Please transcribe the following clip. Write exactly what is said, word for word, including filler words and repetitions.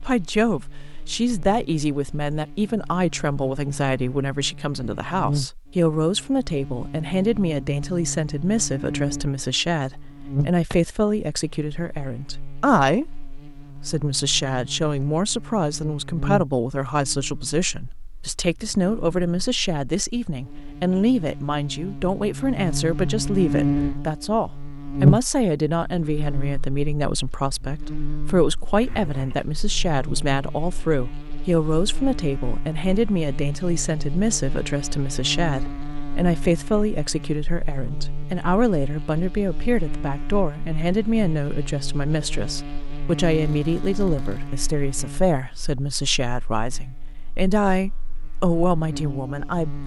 By Jove, she's that easy with men that even I tremble with anxiety whenever she comes into the house. He arose from the table and handed me a daintily scented missive addressed to Missus Shadd, and I faithfully executed her errand. I? said Missus Shadd, showing more surprise than was compatible with her high social position. Just take this note over to Missus Shadd this evening, and leave it, mind you. Don't wait for an answer, but just leave it. That's all. I must say I did not envy Henry at the meeting that was in prospect, for it was quite evident that Missus Shadd was mad all through. He arose from the table and handed me a daintily scented missive addressed to Missus Shadd, and I faithfully executed her errand. An hour later, Bunderby appeared at the back door and handed me a note addressed to my mistress, which I immediately delivered. Mysterious affair, said Missus Shadd, rising. And I... Oh, well, my dear woman, I